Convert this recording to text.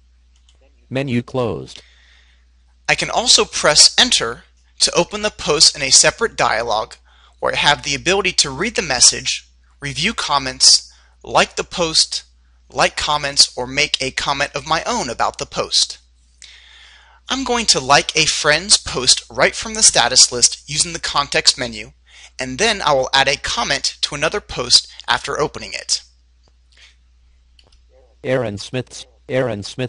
Menu closed. I can also press Enter to open the post in a separate dialog where I have the ability to read the message, review comments, like the post, like comments, or make a comment of my own about the post. I'm going to like a friend's post right from the status list using the context menu, and then I will add a comment to another post after opening it. Aaron Smith's